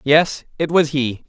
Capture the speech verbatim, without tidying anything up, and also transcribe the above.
Yes, it was he.